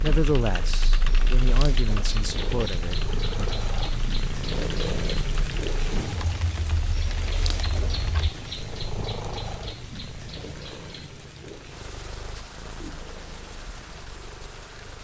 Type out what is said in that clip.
Nevertheless, when the arguments in support of it